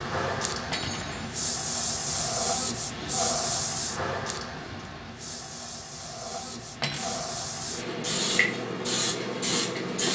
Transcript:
(no speech)